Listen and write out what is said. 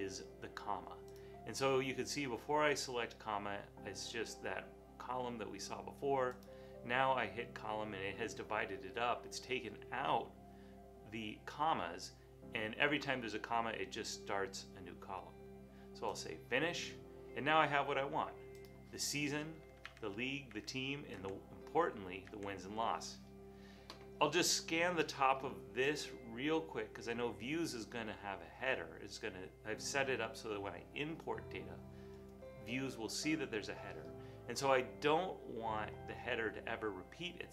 is the comma. And so you can see before I select comma, it's just that column that we saw before. Now I hit column and it has divided it up. It's taken out the commas, and every time there's a comma, it just starts a new column. So I'll say finish, and now I have what I want. The season, the league, the team, and importantly, the wins and loss. I'll just scan the top of this real quick because I know Views is going to have a header. I've set it up so that when I import data, Views will see that there's a header. And so I don't want the header to ever repeat itself.